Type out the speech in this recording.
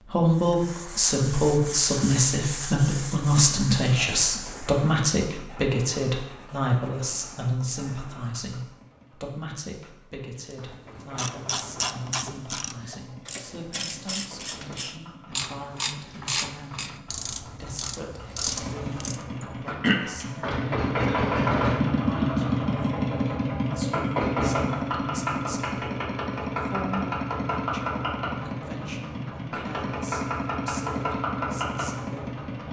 Humble, simple, submissive, and unostentatious. Dogmatic, bigoted, libellous, and unsympathising. Dogmatic, bigoted, libellous, and unsympathising. Circumstance, condition, environment, and surrounding. Desperate, extreme, reckless, right, wrong, extremes, and insensible. Formal, natural, conventional, careless, absurd, sensible,